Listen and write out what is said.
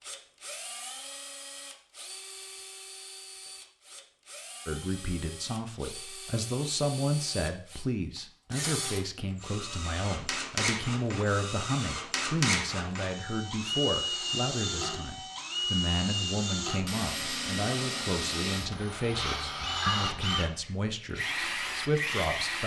Repeated softly, as though someone said, "Please." As her face came close to my own, I became aware of the humming, screaming sound I had heard before, louder this time. The man and the woman came up, and I looked closely into their faces, and with condensed moisture. Swift drops